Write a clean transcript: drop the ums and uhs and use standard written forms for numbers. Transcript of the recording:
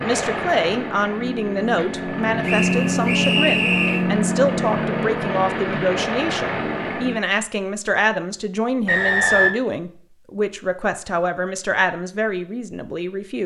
Mr. Clay, on reading the note, manifested some chagrin, and still talked of breaking off the negotiation, even asking Mr. Adams to join him in so doing, which request, however, Mr. Adams very reasonably refused.